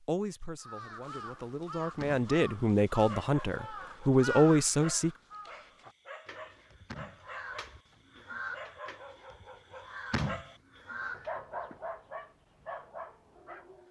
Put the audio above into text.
Always Percival had wondered what the little dark man did whom they called the Hunter, who was always so secret.